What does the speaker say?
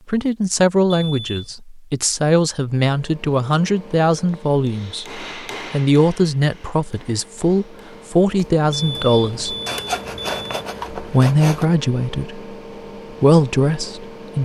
Printed in several languages, its sales have mounted to 100,000 volumes, and the author's net profit is full $40,000 when they are graduated, well dressed,